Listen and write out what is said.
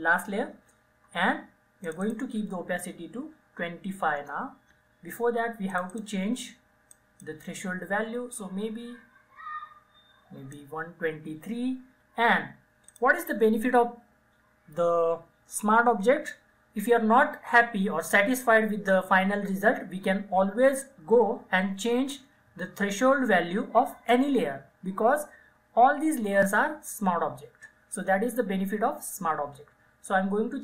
last layer, and we are going to keep the opacity to 25 now. Before that we have to change the threshold value, so maybe 123. And what is the benefit of the smart object? If you are not happy or satisfied with the final result, we can always go and change the threshold value of any layer, because all these layers are smart object. So that is the benefit of smart object. So I'm going to